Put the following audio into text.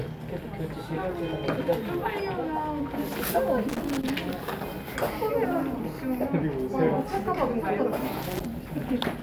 (no speech)